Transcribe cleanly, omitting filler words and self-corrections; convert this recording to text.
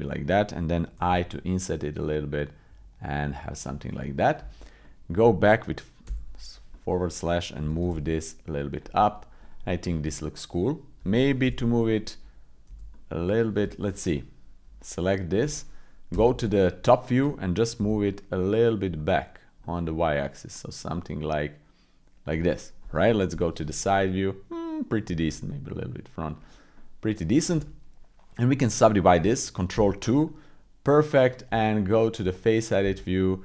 be like that, and then I to insert it a little bit and have something like that. Go back with / and move this a little bit up. I think this looks cool. Maybe to move it a little bit, let's see, select this, go to the top view and just move it a little bit back on the y-axis, so something like this, right? Let's go to the side view, pretty decent, maybe a little bit front, pretty decent. And we can subdivide this, Ctrl 2, perfect, and go to the face edit view